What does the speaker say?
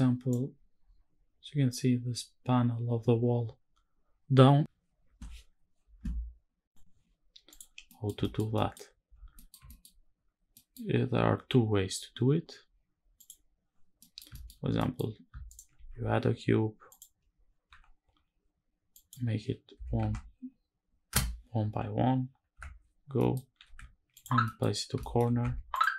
example, as you can see, this panel of the wall down. How to do that? There are two ways to do it. For example, you add a cube, make it one by one, go and place it to corner,